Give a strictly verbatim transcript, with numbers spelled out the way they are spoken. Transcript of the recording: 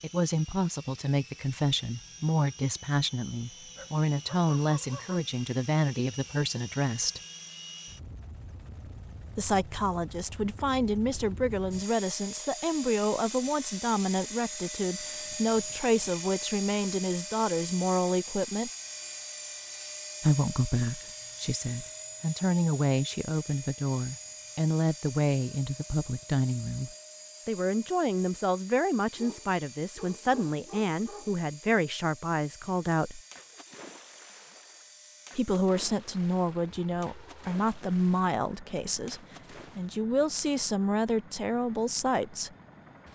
It was impossible to make the confession more dispassionately, or in a tone less encouraging to the vanity of the person addressed. The psychologist would find in Mister Briggerland's reticence the embryo of a once dominant rectitude, no trace of which remained in his daughter's moral equipment. "I won't go back," she said, and turning away she opened the door and led the way into the public dining room. They were enjoying themselves very much in spite of this, when suddenly Anne, who had very sharp eyes, called out, "People who are sent to Norwood, you know, are not the mild cases, and you will see some rather terrible sights."